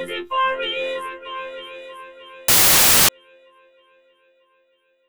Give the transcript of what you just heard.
(no speech)